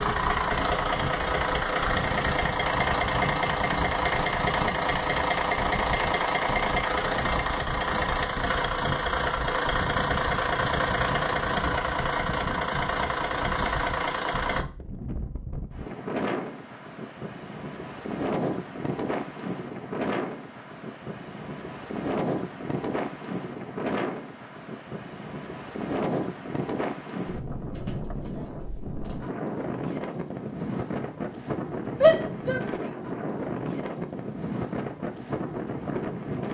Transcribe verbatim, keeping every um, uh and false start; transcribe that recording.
Yes.